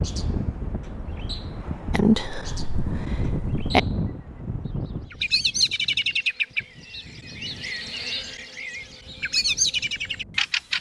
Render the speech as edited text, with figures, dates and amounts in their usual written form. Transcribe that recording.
And